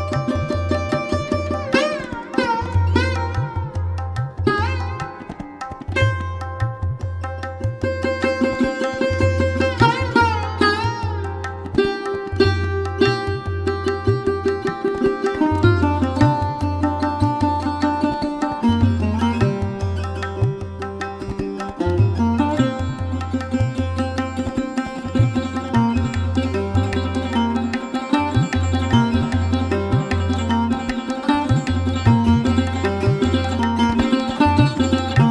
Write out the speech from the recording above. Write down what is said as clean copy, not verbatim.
(no speech)